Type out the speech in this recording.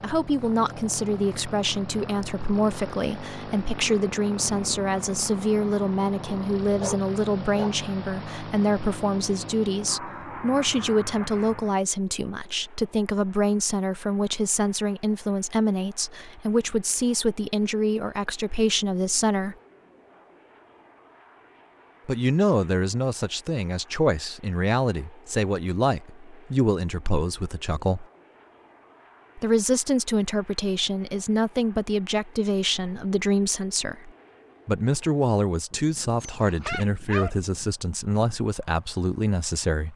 I hope you will not consider the expression too anthropomorphically, and picture the dream censor as a severe little mannequin who lives in a little brain chamber and there performs his duties. Nor should you attempt to localize him too much, to think of a brain center from which his censoring influence emanates, and which would cease with the injury or extirpation of this center. But you know there is no such thing as choice in reality. Say what you like, you will interpose with a chuckle. The resistance to interpretation is nothing but the objectivation of the dream censor. But Mr. Waller was too soft-hearted to interfere with his assistants unless it was absolutely necessary.